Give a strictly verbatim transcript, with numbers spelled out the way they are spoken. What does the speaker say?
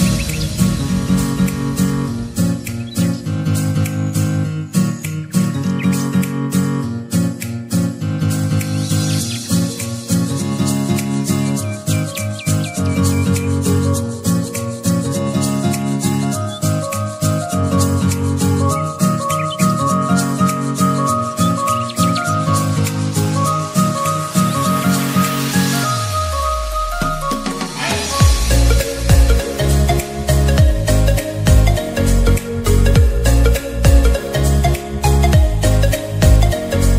(no speech)